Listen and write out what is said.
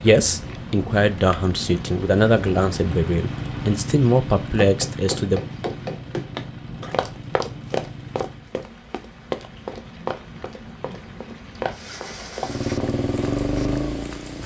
Yes, inquired Durham, sitting with another glance at Beryl, and still more perplexed as to the